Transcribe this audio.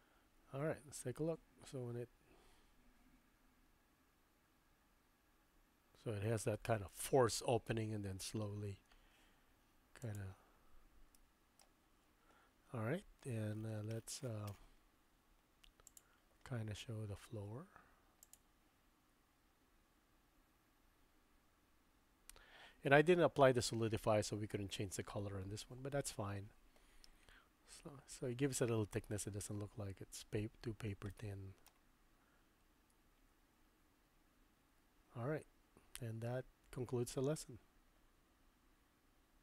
Alright, let's take a look. So it has that kind of force opening and then slowly kind of. Alright, and let's kind of show the floor. And I didn't apply the solidify, so we couldn't change the color on this one, but that's fine. So it gives it a little thickness. It doesn't look like it's too paper thin. Alright, and that concludes the lesson.